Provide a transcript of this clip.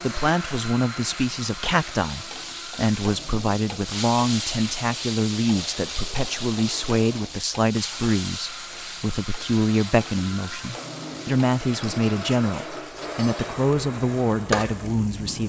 The plant was one of the species of cacti, and was provided with long, tentacular leaves that perpetually swayed with the slightest breeze, with a peculiar beckoning motion. Peter Matthews was made a general, and at the close of the war died of wounds received